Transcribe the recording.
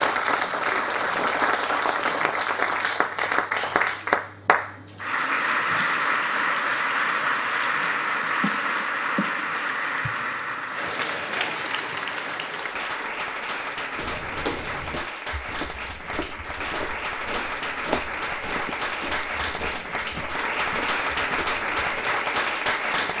(no speech)